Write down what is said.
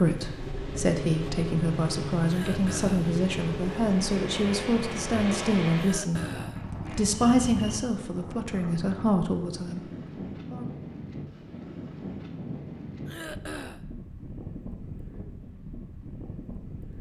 "Fruit," said he, taking her by surprise and getting sudden possession of her hand so that she was forced to stand still and listen, despising herself for the fluttering at her heart all the time.